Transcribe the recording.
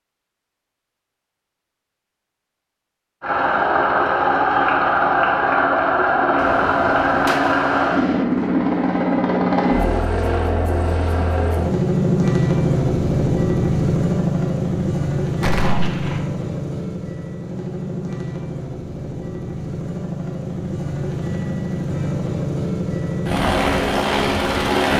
(no speech)